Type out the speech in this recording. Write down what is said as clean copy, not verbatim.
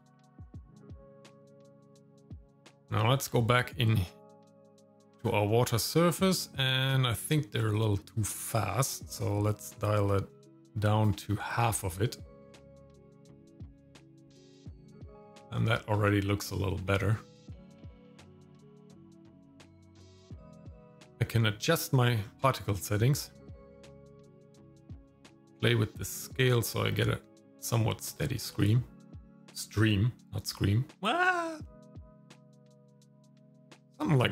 Now let's go back in to our water surface, and I think they're a little too fast, so let's dial it down to half of it. And that already looks a little better. I can adjust my particle settings, play with the scale so I get a somewhat steady stream, not scream. Ah! Something like